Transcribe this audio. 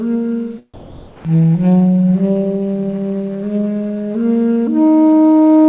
(no speech)